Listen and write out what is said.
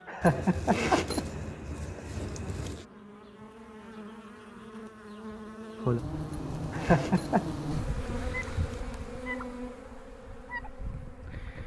Hold on.